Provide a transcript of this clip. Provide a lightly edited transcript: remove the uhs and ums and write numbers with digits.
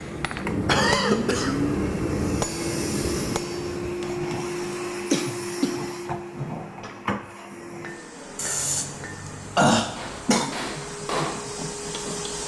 (no speech)